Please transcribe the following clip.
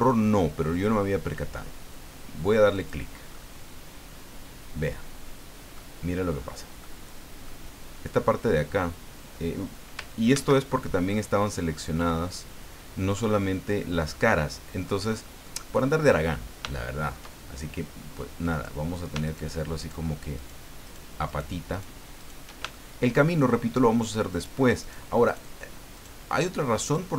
error no, pero yo no me había percatado. Voy a darle clic. Vea, mira lo que pasa. Esta parte de acá, y esto es porque también estaban seleccionadas no solamente las caras, entonces por andar de Aragán, la verdad. Así que pues nada, vamos a tener que hacerlo así como que a patita. El camino, repito, lo vamos a hacer después. Ahora, hay otra razón por